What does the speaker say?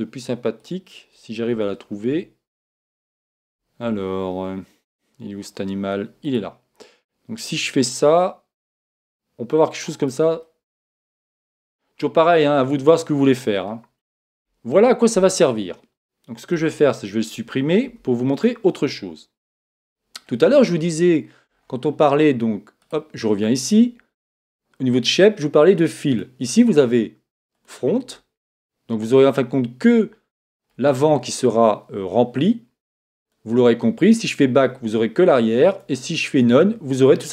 de plus sympathique, si j'arrive à la trouver. Alors, il est où cet animal? Il est là. Donc si je fais ça, on peut avoir quelque chose comme ça. Toujours pareil, hein, à vous de voir ce que vous voulez faire. Hein. Voilà à quoi ça va servir. Donc ce que je vais faire, c'est que je vais le supprimer pour vous montrer autre chose. Tout à l'heure, je vous disais, quand on parlait, donc, hop, je reviens ici, au niveau de shape, je vous parlais de fil. Ici, vous avez front, donc vous aurez en fin de compte que l'avant qui sera rempli. Vous l'aurez compris, si je fais back, vous aurez que l'arrière, et si je fais none, vous aurez tout